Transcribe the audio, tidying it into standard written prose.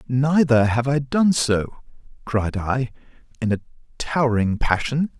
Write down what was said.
"Neither have I done so," cried I, in a towering passion.